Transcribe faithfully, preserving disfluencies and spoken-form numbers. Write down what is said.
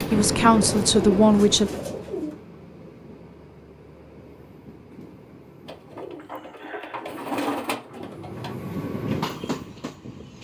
He was counsel to the one which had...